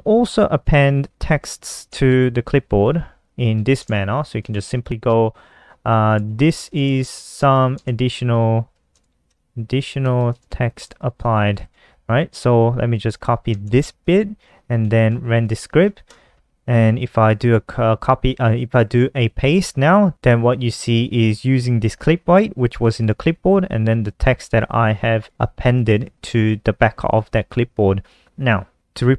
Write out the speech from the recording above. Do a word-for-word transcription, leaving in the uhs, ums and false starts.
also append texts to the clipboard in this manner. So you can just simply go, uh, this is some additional additional text applied, right? So let me just copy this bit and then run the script. And if I do a uh, copy, uh, if I do a paste now, then what you see is using this clip weight, which was in the clipboard, and then the text that I have appended to the back of that clipboard. Now, to